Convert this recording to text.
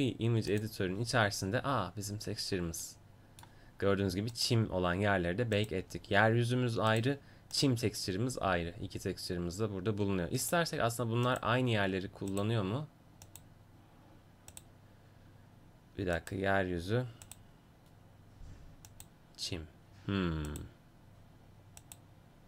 image editörün içerisinde bizim texture'ımız. Gördüğünüz gibi çim olan yerleri de bake ettik. Yeryüzümüz ayrı, çim texture'ımız ayrı. İki texture'ımız da burada bulunuyor. İstersek aslında bunlar aynı yerleri kullanıyor mu? Bir dakika, yeryüzü, çim.